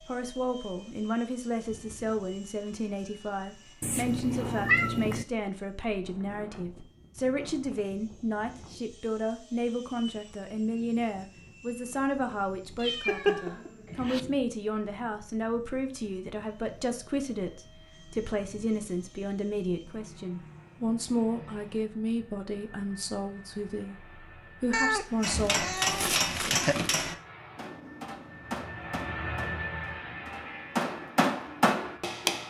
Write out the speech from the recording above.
Horace Walpole, in one of his letters to Selwyn in 1785, mentions a fact which may stand for a page of narrative. Sir Richard Devine, knight, shipbuilder, naval contractor and millionaire, was the son of a Harwich boat carpenter. Come with me to yonder house, and I will prove to you that I have but just quitted it, to place his innocence beyond immediate question. Once more I give me body and soul to thee, who hast my soul.